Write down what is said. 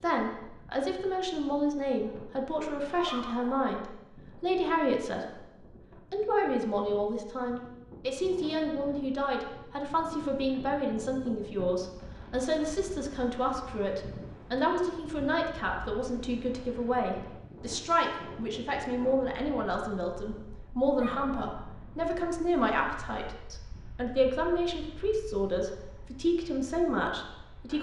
Then, as if the mention of Molly's name had brought a refreshing to her mind, Lady Harriet said, "And where is Molly all this time? It seems the young woman who died had a fancy for being buried in something of yours, and so the sisters come to ask for it, and I was looking for a nightcap that wasn't too good to give away. The strike, which affects me more than anyone else in Milton, more than Hamper, never comes near my appetite, and the examination of the priest's orders fatigued him so much